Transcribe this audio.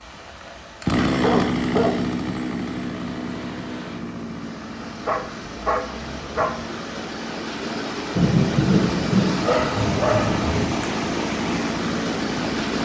(no speech)